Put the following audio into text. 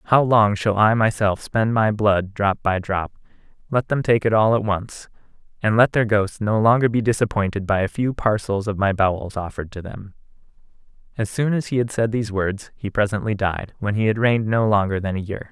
How long shall I myself spend my blood drop by drop? Let them take it all at once, and let their ghosts no longer be disappointed by a few parcels of my bowels offered to them." As soon as he had said these words, he presently died, when he had reigned no longer than a year.